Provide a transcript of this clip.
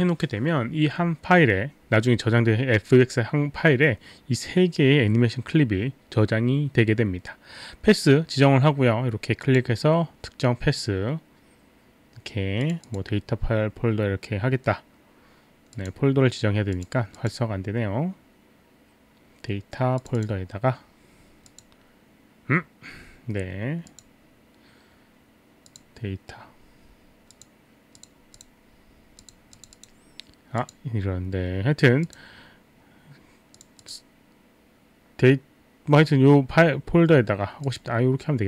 해놓게 되면 이 한 파일에 나중에 저장된 fx 한 파일에 이 3개의 애니메이션 클립이 저장이 되게 됩니다. 패스 지정을 하고요. 이렇게 클릭해서 특정 패스 이렇게 뭐 데이터 파일 폴더 이렇게 하겠다. 네, 폴더를 지정해야 되니까 활성화 안 되네요. 데이터 폴더에다가 네, 데이터 이런데 하여튼 하여튼 요 파일 폴더에다가 하고 싶다. 이렇게 하면 되겠다.